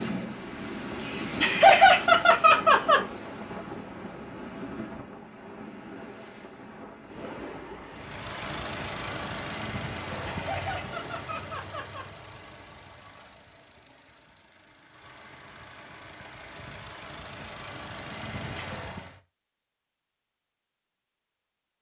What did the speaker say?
(no speech)